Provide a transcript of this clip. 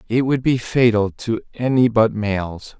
It would be fatal to any but males.